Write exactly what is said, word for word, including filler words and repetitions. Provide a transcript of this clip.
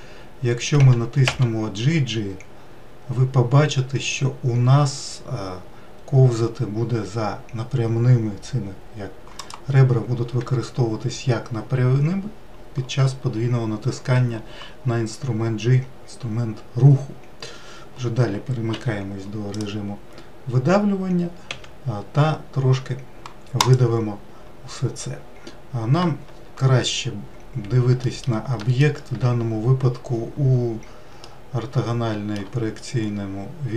Якщо ми натиснемо джі джі, ви побачите, що у нас ковзати буде за напрямними цими, як ребра будуть використовуватись як напрямними під час подвійного натискання на інструмент G, інструмент руху. Вже далі перемикаємось до режиму видавлювання та трошки видавимо все це. Нам краще дивитись на об'єкт в даному випадку у ортогональному проекційному